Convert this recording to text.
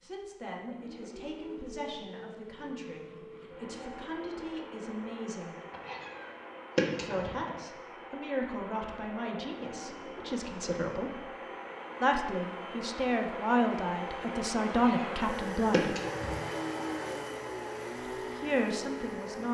Since then, it has taken possession of the country. Its fecundity is amazing. So it has. A miracle wrought by my genius, which is considerable. Lastly, he stared wild-eyed at the sardonic Captain Blood. Here something was not